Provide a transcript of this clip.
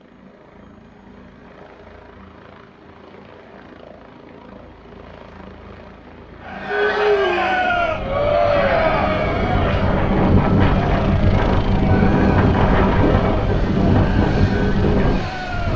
(no speech)